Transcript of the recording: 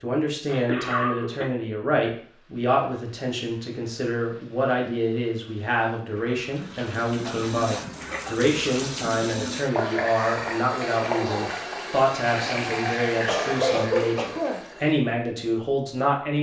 To understand time and eternity aright, we ought with attention to consider what idea it is we have of duration and how we came by it. Duration, time, and eternity are, not without reason, thought to have something very abstruse in nature. Any magnitude holds not any